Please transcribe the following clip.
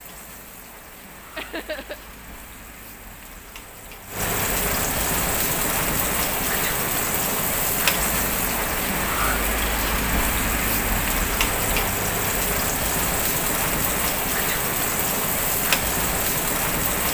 (no speech)